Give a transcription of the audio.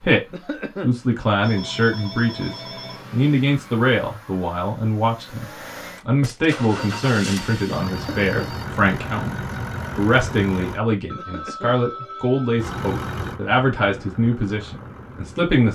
Hit, loosely clad in shirt and breeches, leaned against the rail the while and watched him. Unmistakable concern imprinted on his fair, frank countenance, arrestingly elegant in a scarlet, gold-laced coat that advertised his new position, and slipping the